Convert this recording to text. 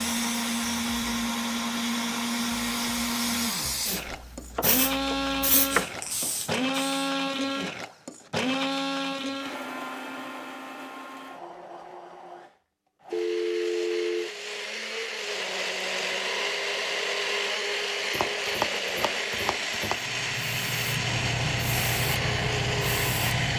(no speech)